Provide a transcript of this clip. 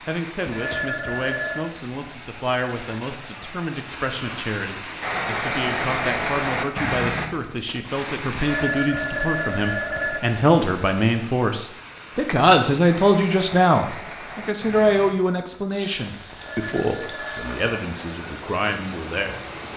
Having said which, Mr. Wegg smokes and looks at the flyer with the most determined expression of charity, as if he had caught that cardinal virtue by the skirts as she felt it her painful duty to depart from him, and held her by main force. Because, as I told you just now, I consider I owe you an explanation. Before, when the evidences of the crime were there,